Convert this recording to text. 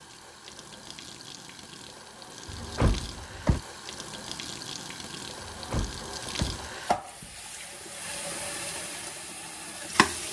(no speech)